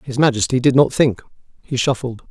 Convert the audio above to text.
His Majesty did not think. He shuffled.